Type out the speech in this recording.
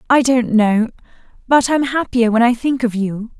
I don't know, but I'm happier when I think of you.